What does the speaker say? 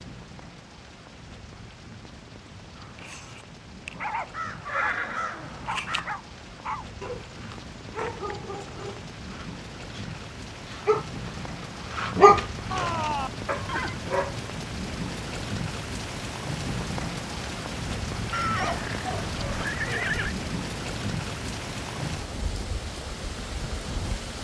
(no speech)